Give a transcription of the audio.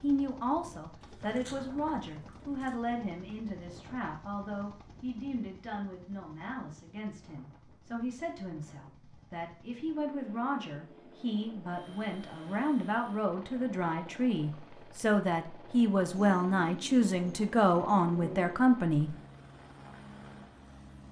He knew also that it was Roger who had led him into this trap, although he deemed it done with no malice against him. So he said to himself that if he went with Roger, he but went a roundabout road to the dry tree, so that he was well nigh choosing to go on with their company.